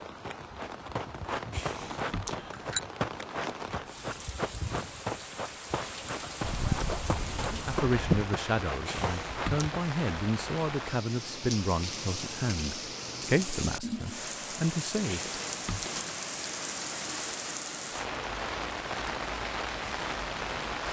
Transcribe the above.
Apparition of the shadows, I turned my head and saw the cabin of Spinbronn close at hand. Gave the master, and to say,